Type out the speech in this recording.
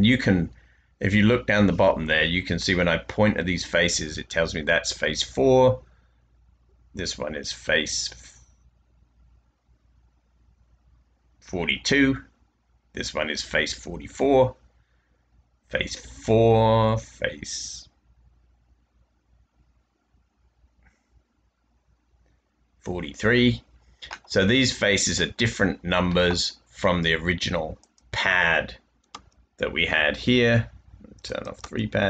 You can, if you look down the bottom there, you can see when I point at these faces, it tells me that's face 4. This one is face 42. This one is face 44. Face 4, face 43. So these faces are different numbers from the original pad that we had here. Turn off 3 pad.